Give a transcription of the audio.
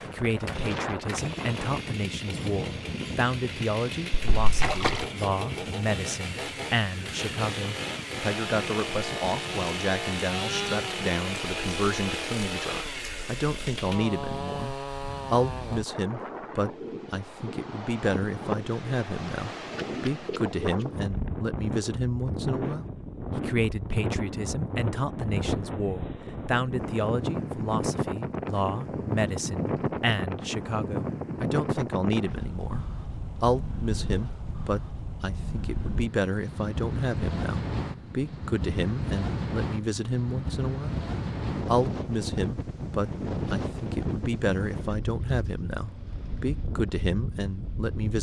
created patriotism and taught the nation's war, founded theology, philosophy, law, medicine, and Chicago. Tiger got the request off while Jack and Dal strapped down for the conversion to Trinity drive. I don't think I'll need him anymore. I'll miss him, but I think it would be better if I don't have him now. Be good to him and let me visit him once in a while. He created patriotism and taught the nation's war, founded theology, philosophy, law, medicine, and Chicago. I don't think I'll need him anymore. I'll miss him, but I think it would be better if I don't have him now. Be good to him and let me visit him once in a while. I'll miss him, but I think it would be better if I don't have him now. Be good to him and let me visit